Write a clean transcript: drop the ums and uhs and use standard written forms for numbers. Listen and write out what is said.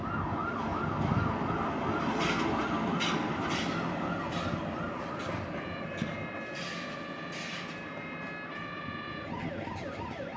(no speech)